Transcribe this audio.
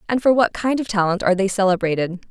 And for what kind of talent are they celebrated?